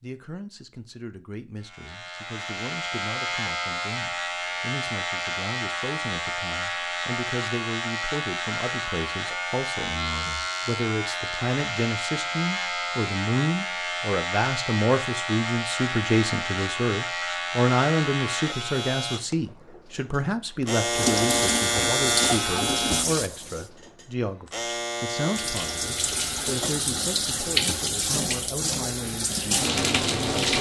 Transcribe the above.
The occurrence is considered a great mystery because the worms could not have come up on the ground, inasmuch as the ground was frozen at the time, and because they were reported from other places also in Norway. Whether it's the planet Genesistrine, or the moon, or a vast amorphous region superjacent to this Earth, or an island in the Super Sargasso Sea, should perhaps be left to the researches of other super or extra geographers. It sounds positive, but if there be such reports that will come out of my